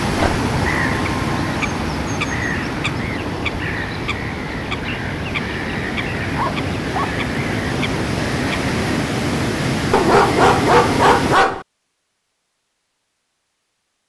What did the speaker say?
(no speech)